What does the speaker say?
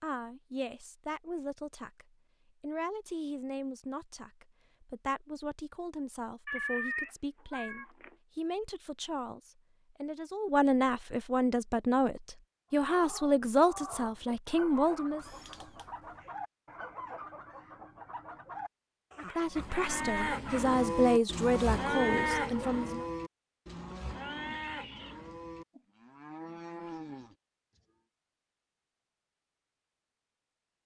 Ah, yes, that was little Tuck. In reality his name was not Tuck, but that was what he called himself before he could speak plain. He meant it for Charles, and it is all well enough if one does but know it. Your house will exalt itself like King Waldemar's. Like that at presto, his eyes blazed red like coals, and from his...